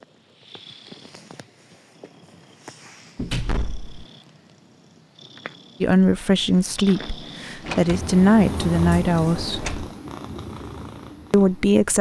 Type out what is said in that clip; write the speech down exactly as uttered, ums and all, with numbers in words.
The unrefreshing sleep that is denied to the night owls. It would be acceptable